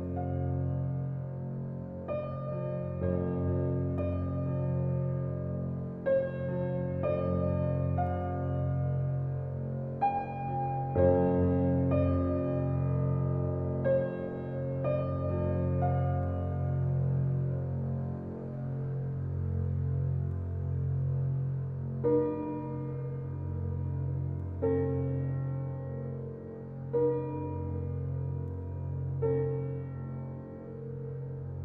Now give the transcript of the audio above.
(no speech)